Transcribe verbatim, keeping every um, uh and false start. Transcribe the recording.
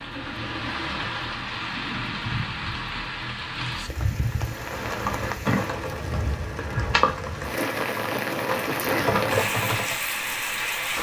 (no speech)